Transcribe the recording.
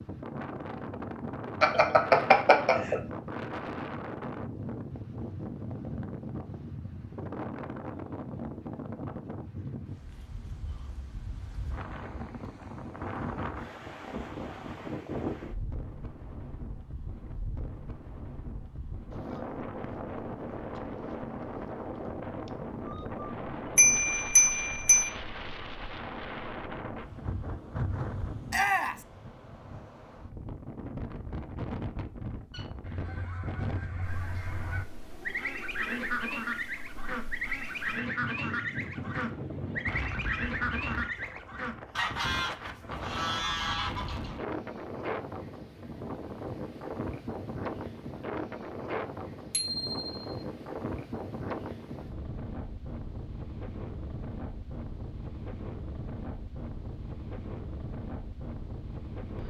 (no speech)